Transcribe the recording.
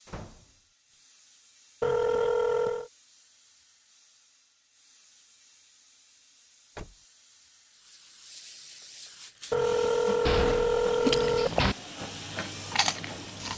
(no speech)